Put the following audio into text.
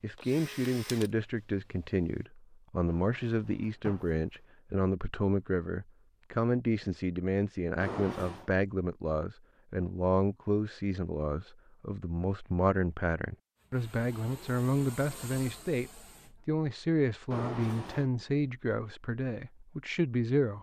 A scheme shooting within the district is continued. On the marshes of the Eastern Branch and on the Potomac River, common decency demands the enactment of bag limit laws and long closed season laws of the most modern pattern. Florida's bag limits are among the best of any state, the only serious flaw being 10 sage grouse per day, which should be 0.